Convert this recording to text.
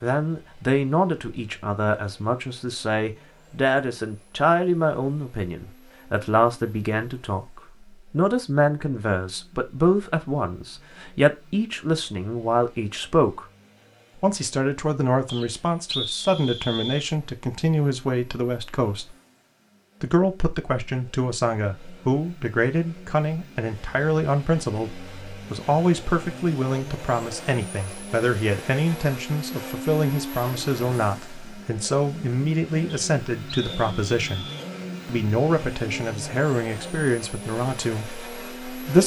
Then they nodded to each other as much as to say, "That is entirely my own opinion." At last they began to talk. Not as men converse, but both at once, yet each listening while each spoke. Once he started toward the north in response to a sudden determination to continue his way to the west coast. The girl put the question to Usanga, who, degraded, cunning, and entirely unprincipled, was always perfectly willing to promise anything, whether he had any intentions of fulfilling his promises or not, and so immediately assented to the proposition. There would be no repetition of his harrowing experience with Naratu. This